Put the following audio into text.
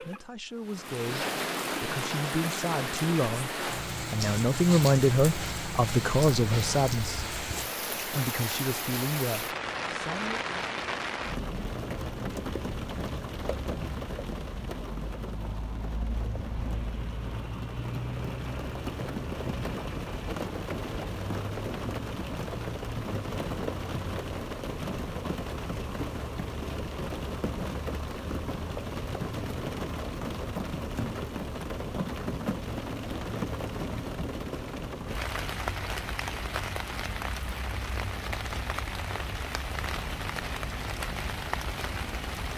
Natasha was gay because she had been sad too long, and now nothing reminded her of the cause of her sadness, and because she was feeling well.